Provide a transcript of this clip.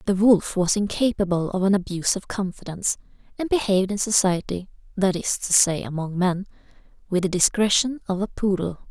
The wolf was incapable of an abuse of confidence and behaved in society, that is to say among men, with the discretion of a poodle.